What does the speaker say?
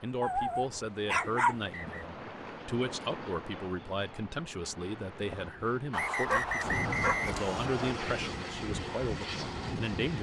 Indoor people said they had heard the nightingale, to which outdoor people replied contemptuously that they had heard him a fortnight before, as though under the impression that she was quite overcome and endangered.